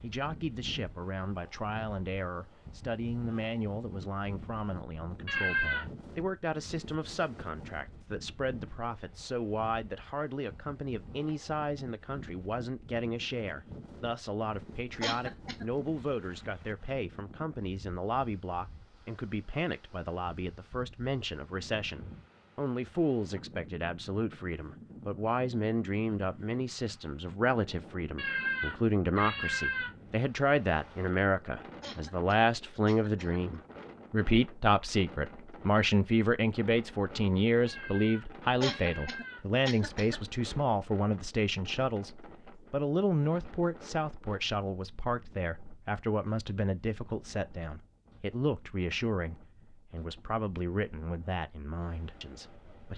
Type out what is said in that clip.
He jockeyed the ship around by trial and error, studying the manual that was lying prominently on the control panel. They worked out a system of subcontracts that spread the profits so wide that hardly a company of any size in the country wasn't getting a share. Thus, a lot of patriotic, noble voters got their pay from companies in the lobby block and could be panicked by the lobby at the first mention of recession. Only fools expected absolute freedom, but wise men dreamed up many systems of relative freedom, including democracy. They had tried that in America as the last fling of the dream. Repeat, top secret. Martian fever incubates 14 years, believed highly fatal. The landing space was too small for one of the station's shuttles, but a little Northport-Southport shuttle was parked there after what must have been a difficult set-down. It looked reassuring, and was probably written with that in mind. But